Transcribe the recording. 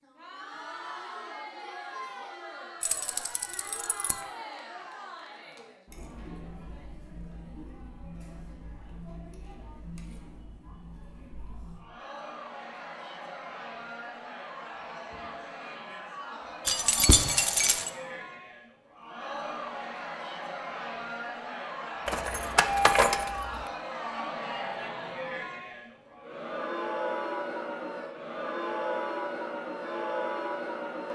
(no speech)